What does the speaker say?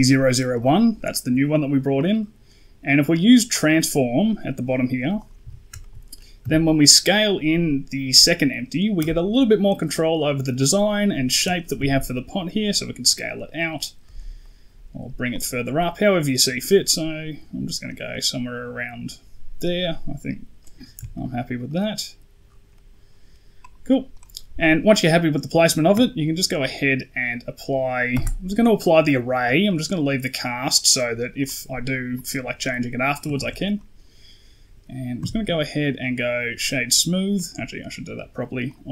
001, that's the new one that we brought in. And if we use transform at the bottom here, then when we scale in the second empty, we get a little bit more control over the design and shape that we have for the pot here, so we can scale it out or bring it further up, however you see fit. So I'm just going to go somewhere around there. I think I'm happy with that. Cool. And once you're happy with the placement of it, you can just go ahead and apply. I'm just going to apply the array. I'm just going to leave the cast so that if I do feel like changing it afterwards, I can. And I'm just going to go ahead and go shade smooth. Actually, I should do that properly.